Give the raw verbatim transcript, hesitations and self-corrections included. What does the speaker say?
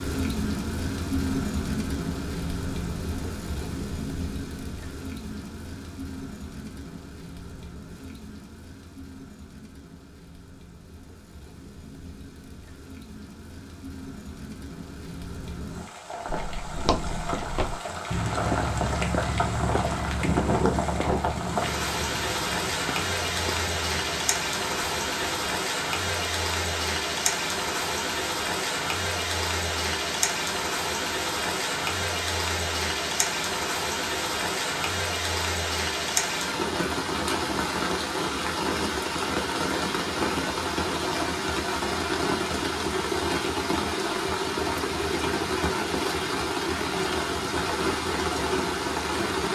(no speech)